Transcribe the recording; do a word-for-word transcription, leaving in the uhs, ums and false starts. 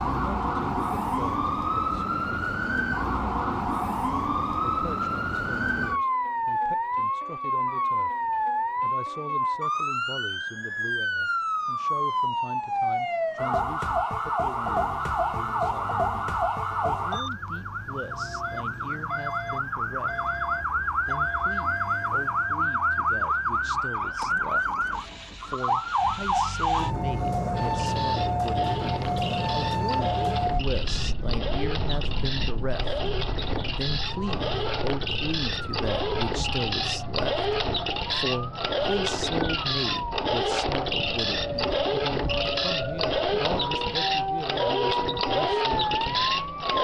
I saw them circle in volleys in the blue air and show from time to time translucent trickling waves in the silent night. Of your deep bliss thine ear hath been bereft, then cleave, O cleave to that which still is left. For high soul maid, yet sorrow would it have. Of your deep bliss thine ear hath been bereft, then cleave, O cleave to that which still is left. For high soul maid, yet sorrow would it be. Come here, God has led you here, and you must embrace your opportunity.